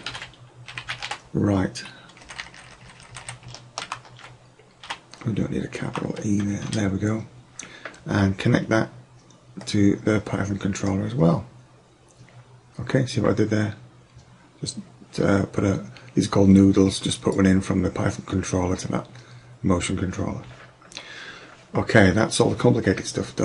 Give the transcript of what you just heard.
Right. We don't need a capital E there. There we go. And connect that to the Python controller as well. Okay, see what I did there? Just put these are called noodles, just put one in from the Python controller to that motion controller. Okay, that's all the complicated stuff done.